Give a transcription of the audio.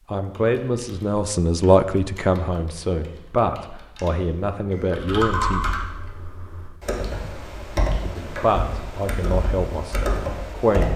I'm glad Mrs. Nelson is likely to come home soon, but I hear nothing about your but I cannot help myself. Queen.